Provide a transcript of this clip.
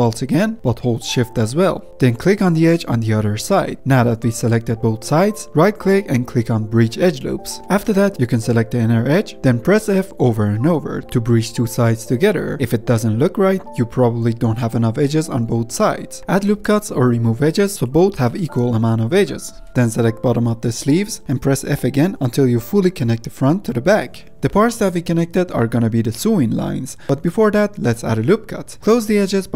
false again, but hold shift as well. Then click on the edge on the other side. Now that we selected both sides, right click and click on breach edge loops. After that, you can select the inner edge, then press F over and over to breach two sides together. If it doesn't look right, you probably don't have enough edges on both sides. Add loop cuts or remove edges so both have equal amount of edges. Then select bottom of the sleeves and press F again until you fully connect the front to the back. The parts that we connected are gonna be the sewing lines, but before that, let's add a loop cut. Close the edges